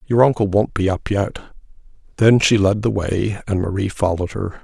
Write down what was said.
Your uncle won't be up yet." Then she led the way, and Marie followed her.